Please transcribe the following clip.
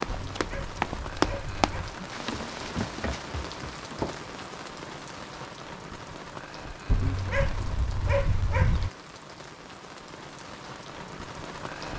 (no speech)